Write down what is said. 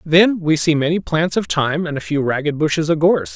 Then we see many plants of thyme and a few ragged bushes of gorse.